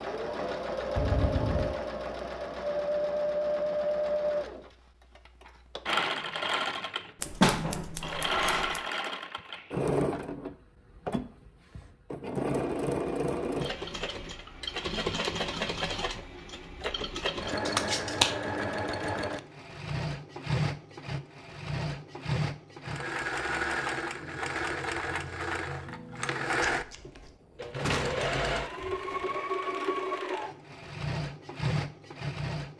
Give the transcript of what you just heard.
(no speech)